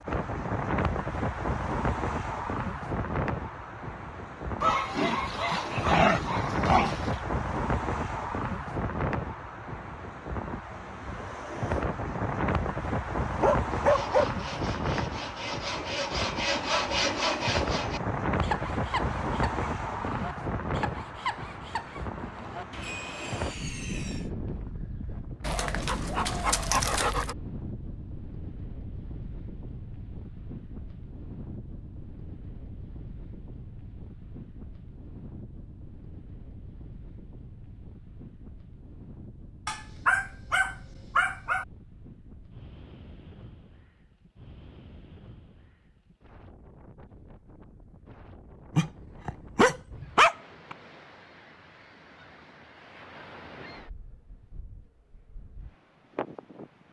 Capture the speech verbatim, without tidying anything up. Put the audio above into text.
(no speech)